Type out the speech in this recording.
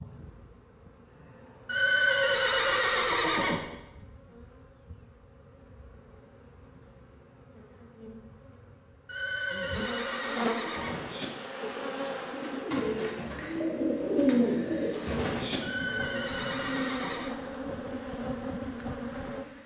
(no speech)